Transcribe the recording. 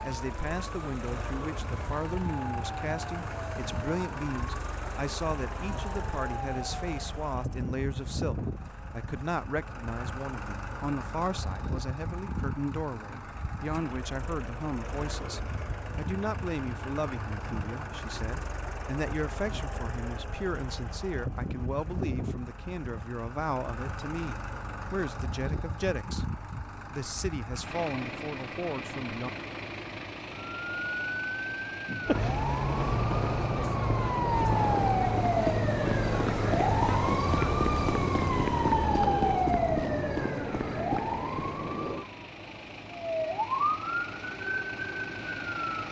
As they passed the window through which the farther moon was casting its brilliant beams, I saw that each of the party had his face swathed in layers of silk. I could not recognize one of them. On the far side was a heavily curtained doorway, beyond which I heard the hum of voices. "I do not blame you for loving him, Clélia," she said, "and that your affection for him is pure and sincere I can well believe from the candor of your avowal of it to me. Where is the Jetic of Jetics? This city has fallen before the hordes from beyond."